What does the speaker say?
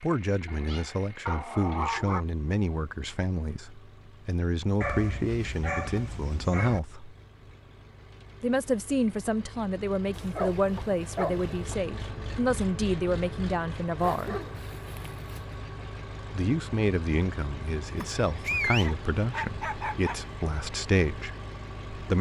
Poor judgment in the selection of food is shown in many workers' families, and there is no appreciation of its influence on health. They must have seen for some time that they were making for the one place where they would be safe, unless indeed they were making down for Navarre. The use made of the income is itself a kind of production, its last stage.